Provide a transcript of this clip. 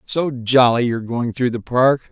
So jolly you're going through the park.